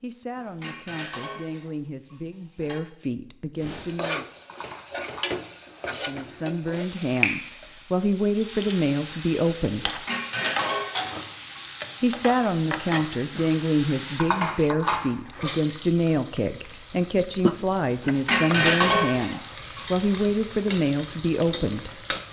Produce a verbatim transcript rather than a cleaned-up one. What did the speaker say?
He sat on the counter, dangling his big bare feet against a mirror in his sunburned hands while he waited for the mail to be opened. He sat on the counter, dangling his big bare feet against a nail keg and catching flies in his sunburned hands while he waited for the mail to be opened.